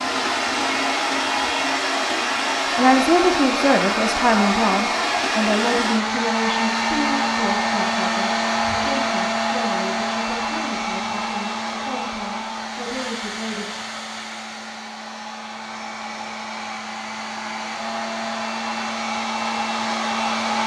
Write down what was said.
And I was able to observe, as time went on, and I learned the accumulation of speed, force, and pressure,